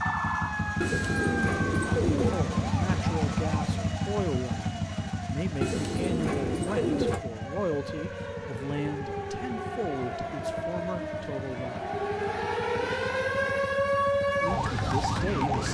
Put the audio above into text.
natural gas oil line. They make the annual rent or royalty of land tenfold its former total value. To this day,